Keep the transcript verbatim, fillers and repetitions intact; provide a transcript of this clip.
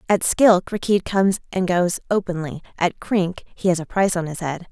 At Skilk, Rakid comes and goes openly. At Krink, he has a price on his head.